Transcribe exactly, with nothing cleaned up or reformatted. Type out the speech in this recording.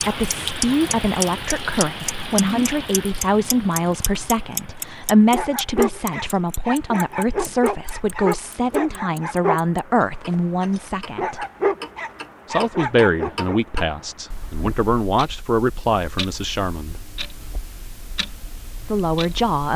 At the speed of an electric current, one hundred eighty thousand miles per second, a message to be sent from a point on the Earth's surface would go seven times around the Earth in one second. South was buried, and a week passed, and Winterburn watched for a reply from Missus Sharman. The lower jaw